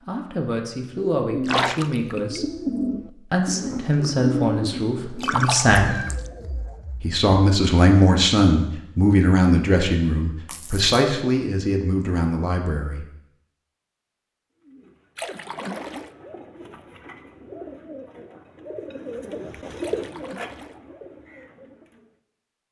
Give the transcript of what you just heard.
Afterwards, he flew away to the shoemaker's and set himself on his roof and sang. He saw Mrs. Langmore's son moving around the dressing room precisely as he had moved around the library.